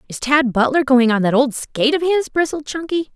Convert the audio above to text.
Is Tad Butler going on that old skate of his? Bristled Chunky.